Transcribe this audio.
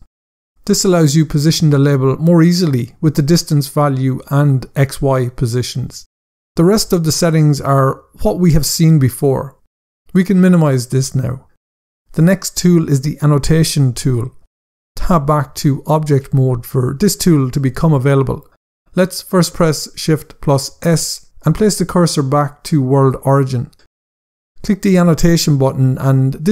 This allows you to position the label more easily with the distance value and XY positions. The rest of the settings are what we have seen before. We can minimize this now. The next tool is the annotation tool. Tab back to object mode for this tool to become available. Let's first press Shift+S and place the cursor back to world origin. Click the annotation button and